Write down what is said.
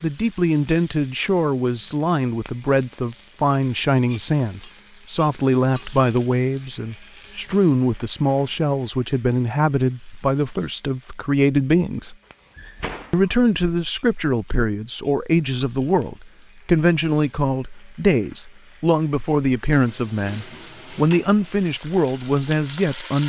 The deeply indented shore was lined with a breadth of fine shining sand, softly lapped by the waves and strewn with the small shells which had been inhabited by the first of created beings. I returned to the scriptural periods, or ages of the world, conventionally called days, long before the appearance of man, when the unfinished world was as yet